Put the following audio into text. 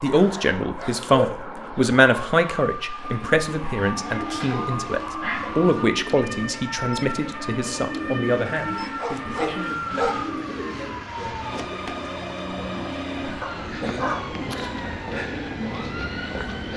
The old general, his father, was a man of high courage, impressive appearance and keen intellect, all of which qualities he transmitted to his son. On the other hand, his position